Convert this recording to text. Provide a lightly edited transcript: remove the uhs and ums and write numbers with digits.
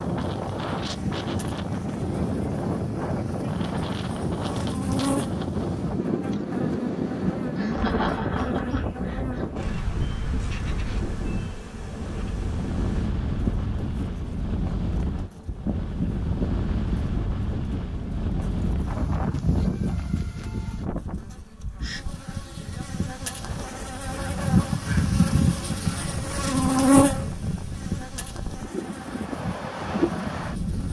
(no speech)